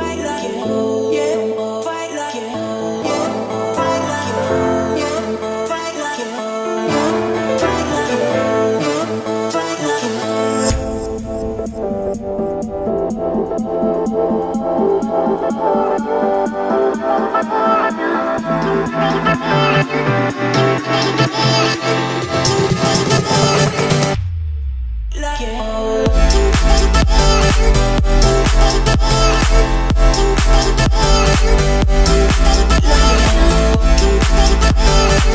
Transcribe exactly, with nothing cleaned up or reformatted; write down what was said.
(no speech)